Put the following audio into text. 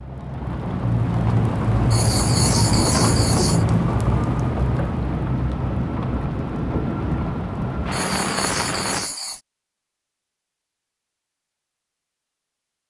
(no speech)